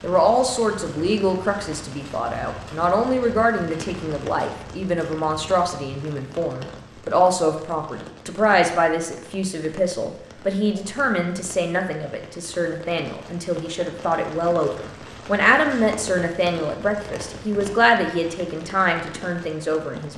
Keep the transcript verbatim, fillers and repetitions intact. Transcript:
There were all sorts of legal cruxes to be thought out, not only regarding the taking of life, even of a monstrosity in human form, but also of property. Surprised by this effusive epistle, but he determined to say nothing of it to Sir Nathaniel until he should have thought it well over. When Adam met Sir Nathaniel at breakfast, he was glad that he had taken time to turn things over in his